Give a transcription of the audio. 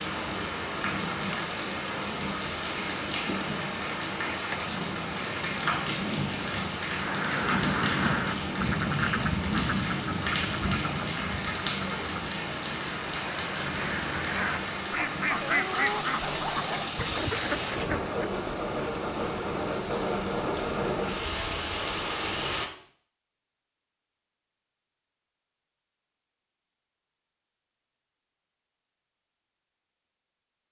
(no speech)